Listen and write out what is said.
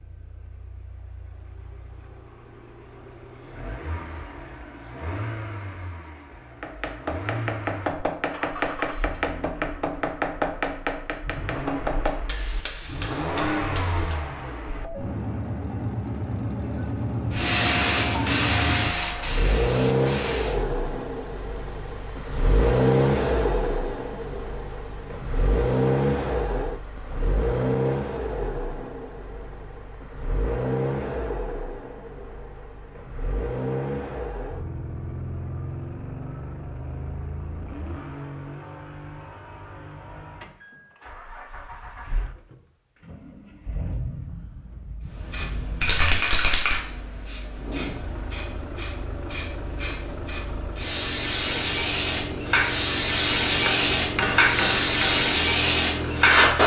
(no speech)